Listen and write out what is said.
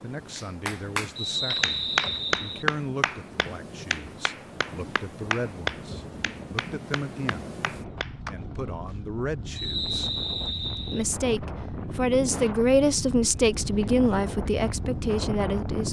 The next Sunday there was the sacrament, and Karen looked at the black shoes, looked at the red ones, looked at them again, and put on the red shoes. Mistake, for it is the greatest of mistakes to begin life with the expectation that it is